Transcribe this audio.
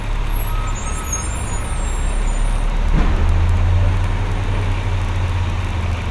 (no speech)